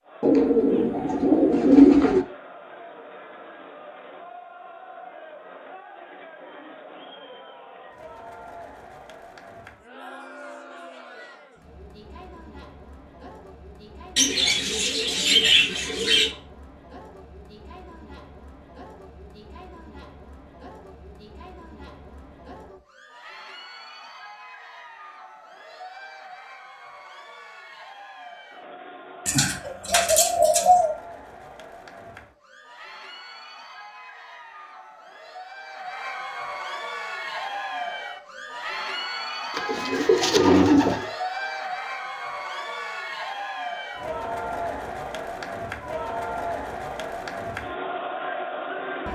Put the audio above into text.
(no speech)